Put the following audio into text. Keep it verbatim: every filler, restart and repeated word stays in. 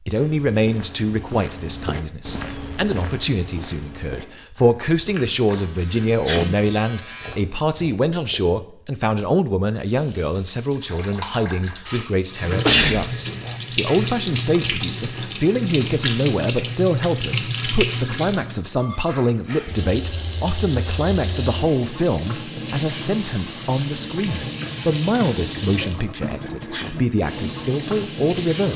It only remained to requite this kindness, and an opportunity soon occurred, for coasting the shores of Virginia or Maryland, a party went on shore and found an old woman, a young girl, and several children hiding with great terror in the grass. The old-fashioned stage producer, feeling he is getting nowhere but still helpless, puts the climax of some puzzling lip debate, often the climax of the whole film, as a sentence on the screen. The mildest motion picture exit, be the actors skillful or the reverse.